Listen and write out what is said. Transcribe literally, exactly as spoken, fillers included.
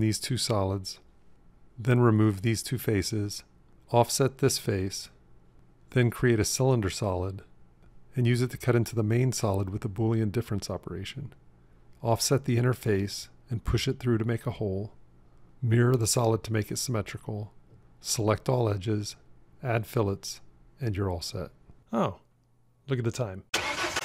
these two solids. Then remove these two faces, offset this face, then create a cylinder solid, and use it to cut into the main solid with a Boolean difference operation. Offset the inner face and push it through to make a hole. Mirror the solid to make it symmetrical. Select all edges, add fillets, and you're all set. Oh, look at the time.